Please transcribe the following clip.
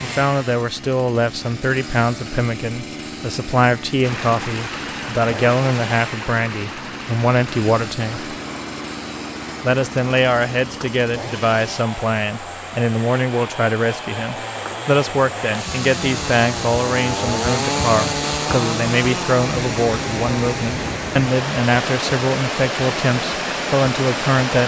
We found that there were still left some 30 pounds of pemmican, a supply of tea and coffee, about 1.5 gallons of brandy, and 1 empty water tank. Let us then lay our heads together to devise some plan, and in the morning we'll try to rescue him. Let us work then, and get these bags all arranged on the rim of the car, so that they may be thrown overboard with one movement, and after several ineffectual attempts, fell into a current that,